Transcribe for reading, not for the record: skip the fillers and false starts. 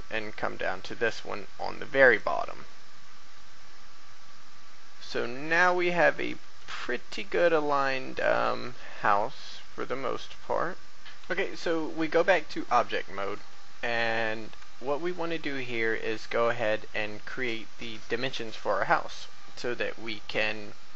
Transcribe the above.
and come down to this one on the very bottom. So now we have a pretty good aligned house for the most part. Okay, so we go back to object mode, and what we want to do here is go ahead and create the dimensions for our house so that we can